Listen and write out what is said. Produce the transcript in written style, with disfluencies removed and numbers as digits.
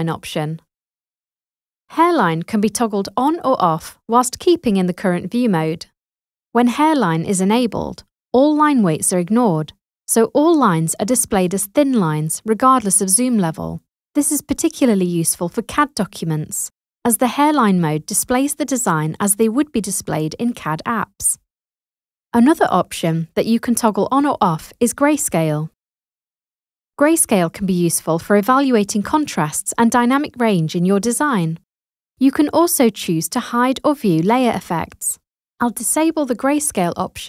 option. Hairline can be toggled on or off whilst keeping in the current view mode. When hairline is enabled, all line weights are ignored, so all lines are displayed as thin lines regardless of zoom level. This is particularly useful for CAD documents, as the hairline mode displays the design as they would be displayed in CAD apps. Another option that you can toggle on or off is grayscale. Grayscale can be useful for evaluating contrasts and dynamic range in your design. You can also choose to hide or view layer effects. I'll disable the grayscale option